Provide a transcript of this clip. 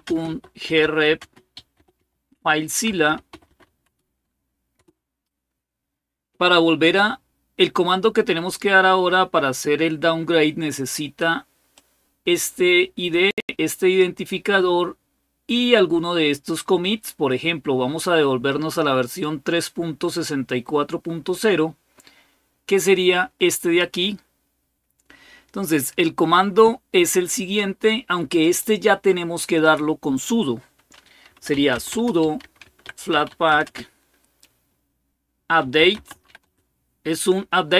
un grep filezilla para volver a el comando que tenemos que dar ahora para hacer el downgrade. Necesita este ID, este identificador y alguno de estos commits. Por ejemplo, vamos a devolvernos a la versión 3.64.0, que sería este de aquí. Entonces el comando es el siguiente, aunque este ya tenemos que darlo con sudo. Sería sudo flatpak update. Es un update